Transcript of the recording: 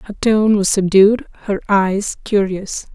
Her tone was subdued, her eyes curious.